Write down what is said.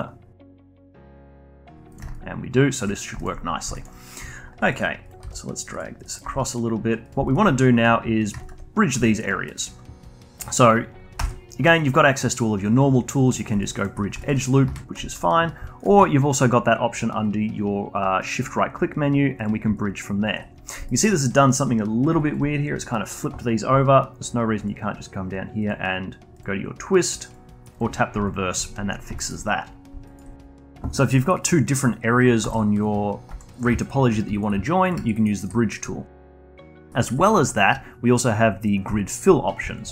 And we do, so this should work nicely. Okay, so let's drag this across a little bit. What we want to do now is bridge these areas. So again, you've got access to all of your normal tools. You can just go bridge edge loop, which is fine. Or you've also got that option under your shift right click menu, and we can bridge from there. You see this has done something a little bit weird here. It's kind of flipped these over. There's no reason you can't just come down here and go to your twist or tap the reverse, and that fixes that. So if you've got two different areas on your retopology that you want to join, you can use the bridge tool. As well as that, we also have the grid fill options.